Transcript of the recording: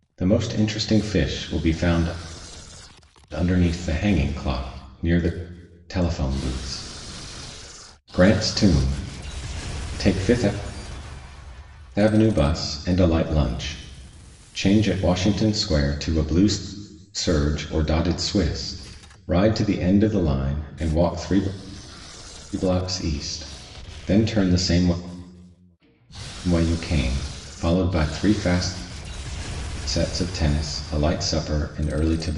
The most interesting fish will be found underneath the hanging clock near the telephone booths. Grant's Tomb. Take 5th Avenue bus and a light lunch. Change at Washington Square to a blue Surge or dotted Swiss. Ride to the end of the line and walk 3 blocks east. Then turn the same way you came, followed by 3 fast sets of tennis, a light supper, and early to